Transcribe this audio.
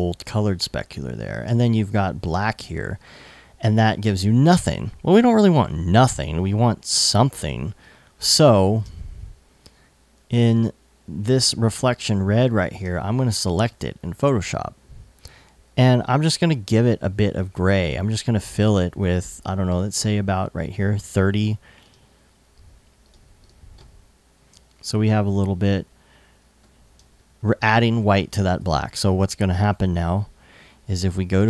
gold colored specular there. And then you've got black here, and that gives you nothing. Well, we don't really want nothing. We want something. So in this reflection red right here, I'm going to select it in Photoshop. And I'm just going to give it a bit of gray. I'm just going to fill it with, I don't know, let's say about right here, 30. So we have a little bit. We're adding white to that black. So what's going to happen now is if we go